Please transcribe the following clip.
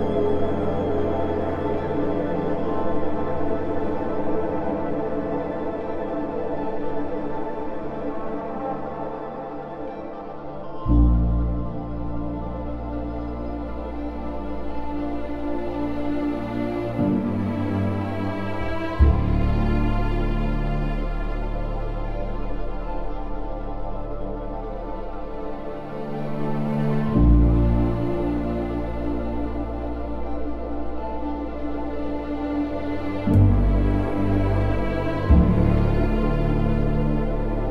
(no speech)